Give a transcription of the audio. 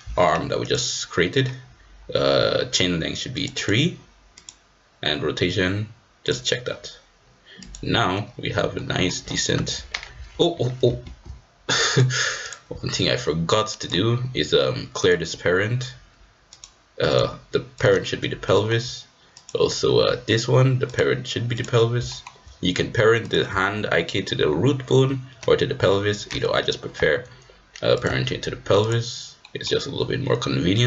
arm that we just created. Chain length should be 3, and rotation, just check that. Now we have a nice decent one thing I forgot to do is clear this parent. The parent should be the pelvis. Also this one, the parent should be the pelvis. You can parent the hand IK to the root bone or to the pelvis. I just prefer parenting to the pelvis. It's just a little bit more convenient.